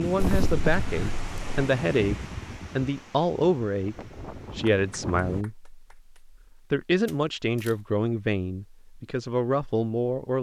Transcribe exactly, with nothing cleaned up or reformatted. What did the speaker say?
one has the backache, and the headache, and the all-over ache, she added, smiling. There isn't much danger of growing vain because of a ruffle more or